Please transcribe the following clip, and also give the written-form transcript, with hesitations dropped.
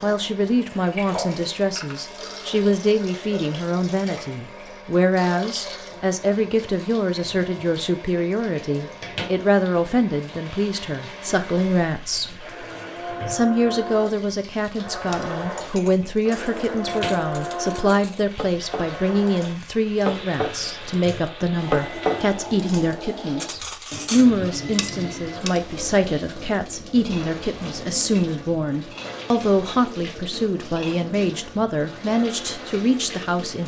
While she relieved my wants and distresses, she was daily feeding her own vanity, whereas, as every gift of yours asserted your superiority, it rather offended than pleased her. Suckling rats. Some years ago there was a cat in Scotland who, when 3 of her kittens were drowned, supplied their place by bringing in 3 young rats to make up the number. Cats eating their kittens. Numerous instances might be cited of cats eating their kittens as soon as born. Although hotly pursued by the enraged mother, managed to reach the house in